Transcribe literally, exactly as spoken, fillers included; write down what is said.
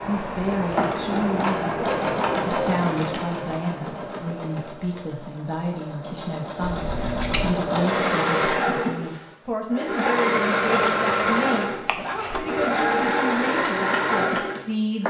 Miss Barry actually knew the sound which caused Diana, living in speechless anxiety in the kitchenette silence, to be the great goddess of grief. Of course, Missus Barry didn't say this stuff to me, but I'm pretty good judge of human nature, that way. See,